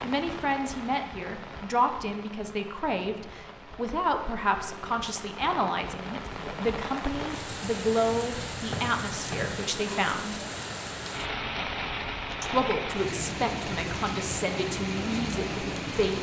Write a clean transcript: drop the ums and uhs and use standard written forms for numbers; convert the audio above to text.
The many friends he met here dropped in because they craved, without perhaps consciously analyzing it, the company, the glow, the atmosphere which they found. Trouble to expect when I condescended to reason with fate